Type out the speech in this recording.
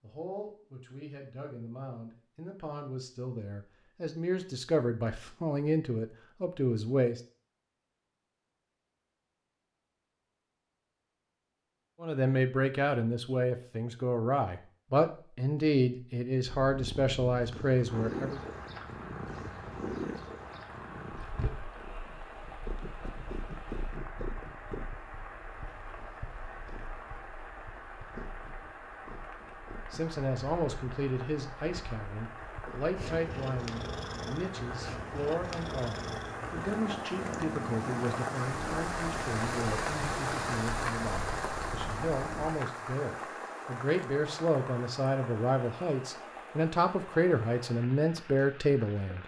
The hole which we had dug in the mound in the pond was still there, as Meares discovered by falling into it up to his waist. One of them may break out in this way if things go awry. But, indeed, it is hard to specialize praise wherever... Simpson has almost completed his ice cavern, light tight lining, niches, floor, and all. The gunner's chief difficulty was to find concrete springs where the hill almost bare, a great bare slope on the side of the rival heights, and on top of Crater Heights an immense bare tableland.